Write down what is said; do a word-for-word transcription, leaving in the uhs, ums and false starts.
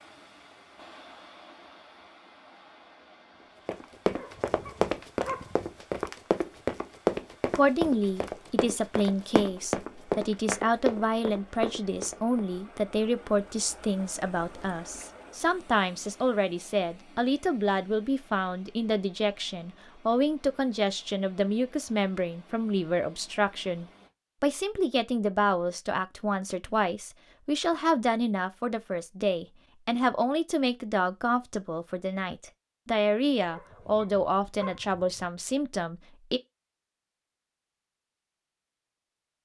Accordingly, it is a plain case that it is out of violent prejudice only that they report these things about us. Sometimes, as already said, a little blood will be found in the dejection owing to congestion of the mucous membrane from liver obstruction. By simply getting the bowels to act once or twice, we shall have done enough for the first day, and have only to make the dog comfortable for the night. Diarrhea, although often a troublesome symptom,